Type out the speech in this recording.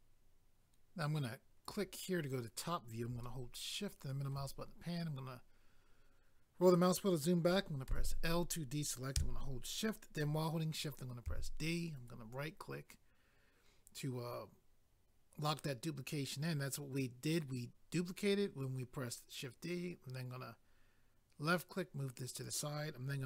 Now I'm going to click here to go to top view. I'm going to hold shift and the middle mouse button pan. I'm going to roll the mouse wheel to zoom back. I'm going to press L to deselect. I'm going to hold shift. Then while holding shift, I'm going to press D. I'm going to right click to lock that duplication in. That's what we did. We duplicated when we pressed shift D. I'm then going to left click, move this to the side. I'm then going